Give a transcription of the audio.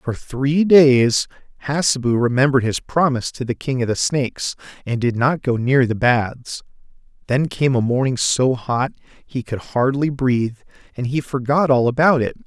For 3 days, Hassebu remembered his promise to the king of the snakes and did not go near the baths. Then came a morning so hot he could hardly breathe, and he forgot all about it.